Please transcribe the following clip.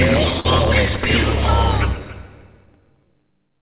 (no speech)